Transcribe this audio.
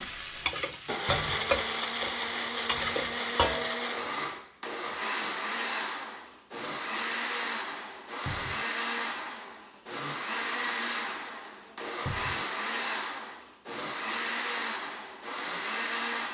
(no speech)